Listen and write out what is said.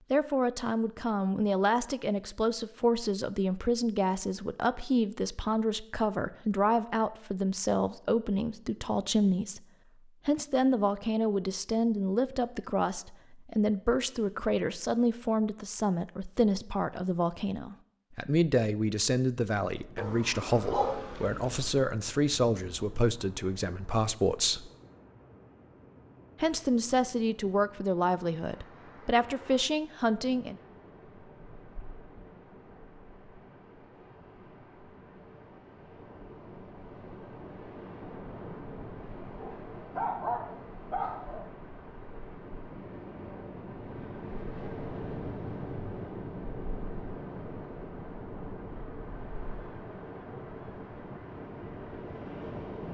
Therefore, a time would come when the elastic and explosive forces of the imprisoned gases would upheave this ponderous cover and drive out for themselves openings through tall chimneys. Hence then the volcano would distend and lift up the crust, and then burst through a crater suddenly formed at the summit or thinnest part of the volcano. At midday we descended the valley and reached a hovel, where an officer and 3 soldiers were posted to examine passports. Hence the necessity to work for their livelihood. But after fishing, hunting, and